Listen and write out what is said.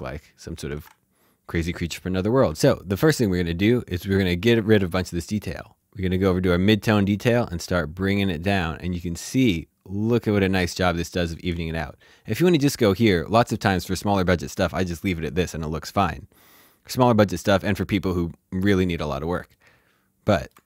like some sort of crazy creature from another world. So the first thing we're going to do is we're going to get rid of a bunch of this detail. We're going to go over to our mid-tone detail and start bringing it down. And you can see, look at what a nice job this does of evening it out. If you want to just go here, lots of times for smaller budget stuff, I just leave it at this and it looks fine. For smaller budget stuff and for people who really need a lot of work. But